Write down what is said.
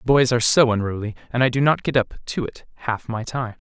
Boys are so unruly, and I do not get up to it half my time.